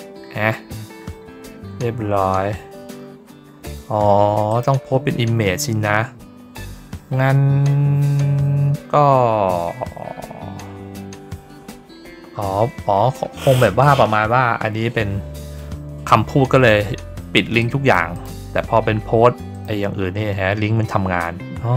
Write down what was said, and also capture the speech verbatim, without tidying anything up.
อ่ะเรียบร้อยอ๋อต้องโพสเป็น image สินะงั้นก็อ๋ออ๋อคงแบบว่าประมาณว่าอันนี้เป็นคำพูดก็เลยปิดลิงก์ทุกอย่างแต่พอเป็นโพสไอ้อย่างอื่นนี่ฮะลิงก์มันทำงานอ๋อ